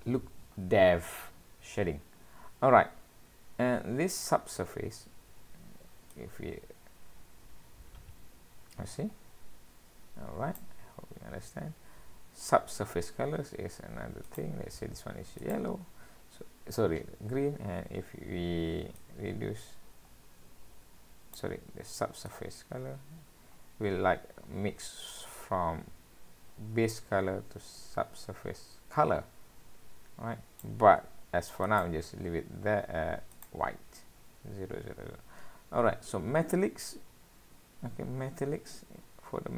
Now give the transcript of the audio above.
look depth shading. All right, and this subsurface, if we see, all right, I hope you understand. Subsurface colors is another thing. Let's say this one is yellow, so sorry, green, and if we reduce, sorry, the subsurface color will like mix from base color to subsurface color, right? But as for now, just leave it there white 0, 0, 0. All right, so metallics, okay, metallics, for the